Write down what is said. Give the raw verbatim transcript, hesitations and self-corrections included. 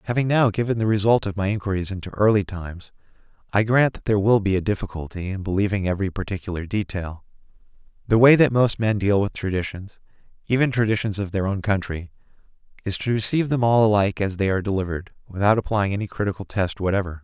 Having now given the result of my inquiries into early times, I grant that there will be a difficulty in believing every particular detail. The way that most men deal with traditions, even traditions of their own country, is to receive them all alike as they are delivered, without applying any critical test whatever.